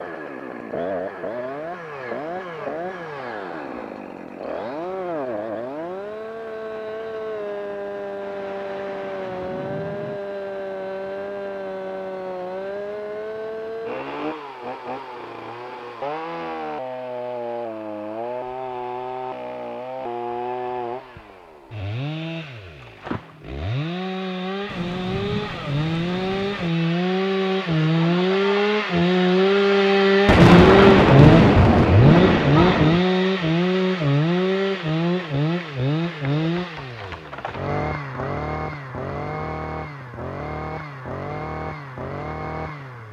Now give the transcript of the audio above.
(no speech)